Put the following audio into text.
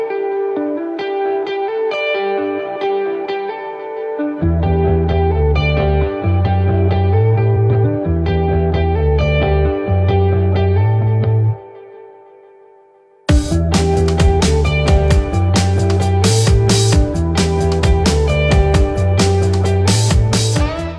(no speech)